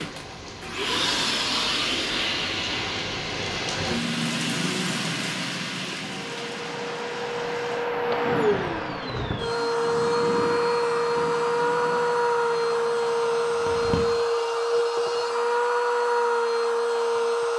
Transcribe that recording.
(no speech)